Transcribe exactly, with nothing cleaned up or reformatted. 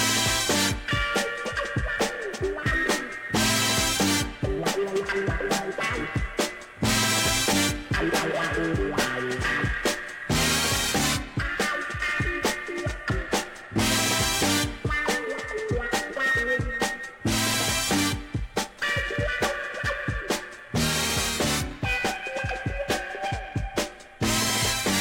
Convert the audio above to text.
(no speech)